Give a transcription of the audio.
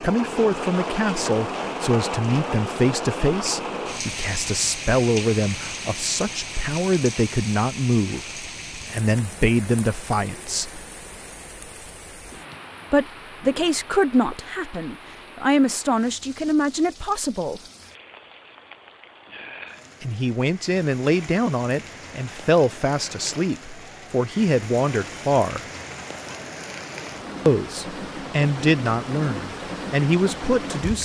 Coming forth from the castle so as to meet them face to face, he cast a spell over them of such power that they could not move, and then bade them defiance. But the case could not happen. I am astonished you can imagine it possible. And he went in and laid down on it, and fell fast asleep, for he had wandered far, and did not learn, and he was put to do